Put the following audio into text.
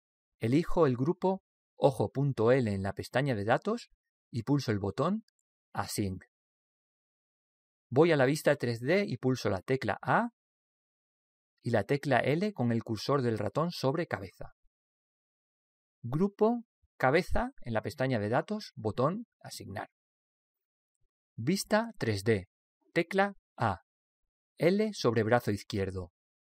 Elijo el grupo ojo.l en la pestaña de datos y pulso el botón Async. Voy a la vista 3D y pulso la tecla A y la tecla L con el cursor del ratón sobre cabeza. Grupo cabeza en la pestaña de datos, botón Asignar. Vista 3D, tecla A. L sobre brazo izquierdo.